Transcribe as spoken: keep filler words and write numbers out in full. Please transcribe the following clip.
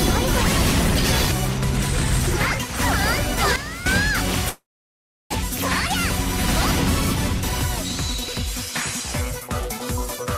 (no speech)